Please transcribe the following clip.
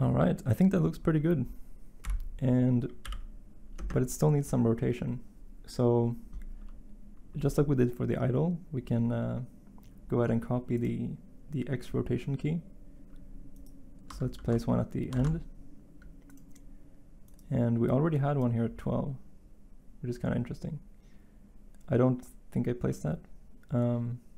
All right, I think that looks pretty good, but it still needs some rotation. So just like we did for the idle, we can go ahead and copy the X rotation key. So let's place one at the end. And we already had one here at 12, which is kind of interesting. I don't think I placed that.